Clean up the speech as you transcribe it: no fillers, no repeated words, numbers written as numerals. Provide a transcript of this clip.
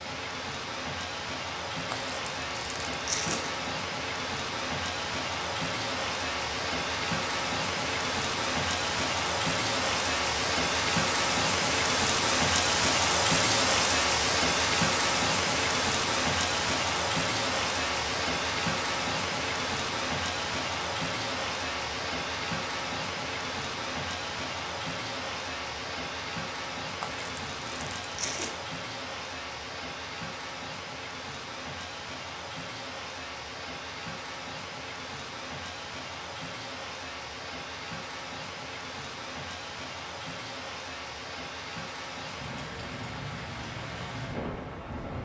(no speech)